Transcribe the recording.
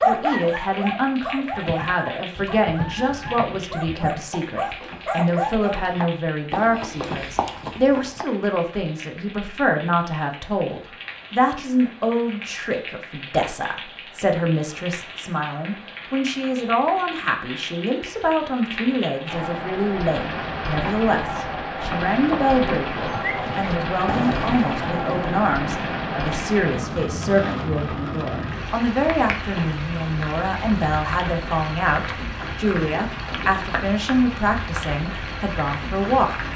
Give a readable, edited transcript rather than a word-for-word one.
For Edith had an uncomfortable habit of forgetting just what was to be kept secret, and though Philip had no very dark secrets, there were still little things that he preferred not to have told. "That is an old trick of Fidessa," said her mistress, smiling. "When she is at all unhappy she limps about on 3 legs as if really lame. Nevertheless, she rang the bell bravely, and was welcomed almost with open arms by the serious-faced servant who opened the door." On the very afternoon when Nora and Belle had their falling out, Julia, after finishing her practicing, had gone for a walk.